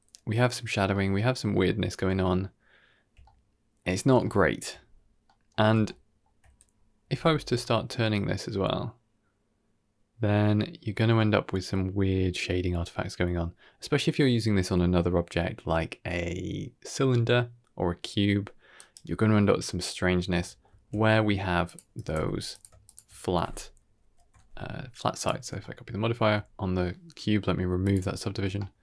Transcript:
We have some shadowing, we have some weirdness going on. It's not great. And if I was to start turning this as well, then you're going to end up with some weird shading artifacts going on, especially if you're using this on another object like a cylinder or a cube. You're going to end up with some strangeness where we have those flat sides. So if I copy the modifier on the cube, let me remove that subdivision.